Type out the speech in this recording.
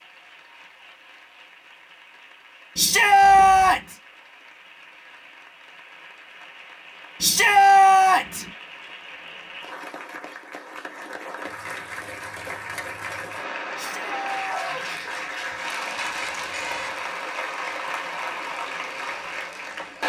Shit! Shit!